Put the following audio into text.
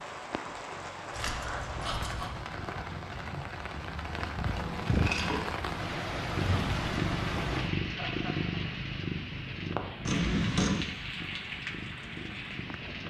(no speech)